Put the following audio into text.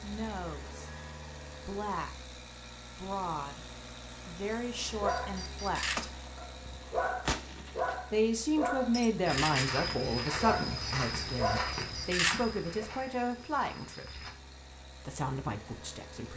Nose. Black, broad, very short and flat. They seem to have made their minds up all of a sudden, I exclaimed. They spoke of it as quite a flying trip. The sound of my footsteps impressed